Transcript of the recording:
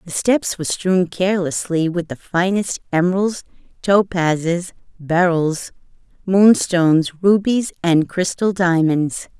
The steps were strewn carelessly with the finest emeralds, topazes, beryls, moonstones, rubies, and crystal diamonds.